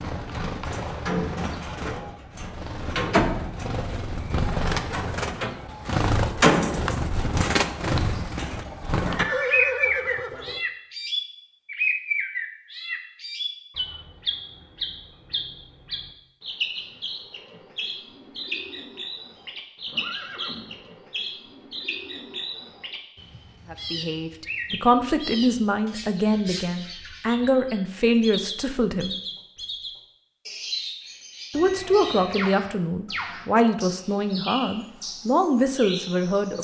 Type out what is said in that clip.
Behaved. The conflict in his mind again began. Anger and failure stifled him. Towards 2 o'clock in the afternoon, while it was snowing hard, long whistles were heard